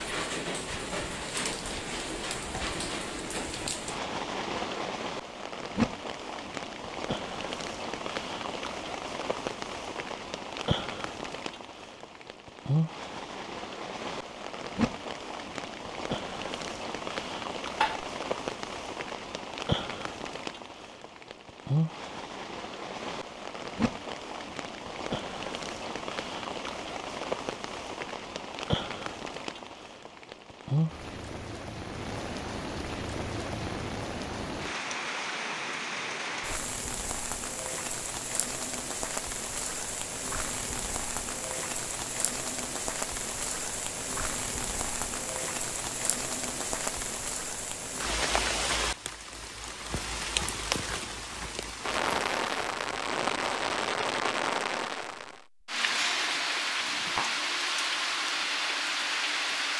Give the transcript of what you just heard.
(no speech)